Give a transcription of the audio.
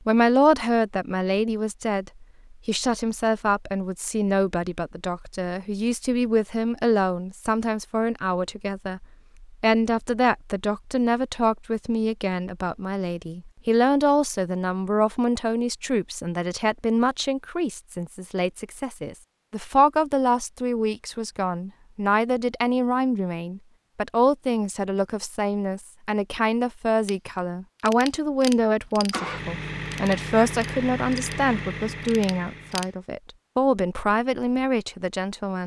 When my lord heard that my lady was dead, he shut himself up and would see nobody but the doctor, who used to be with him alone, sometimes for an hour together. And after that the doctor never talked with me again about my lady. He learned also the number of Montoni's troops, and that it had been much increased since his late successes. The fog of the last 3 weeks was gone, neither did any rime remain, but all things had a look of sameness, and a kind of furzy colour. I went to the window at once, of course, and at first I could not understand what was doing outside of it. Paul been privately married to the gentleman.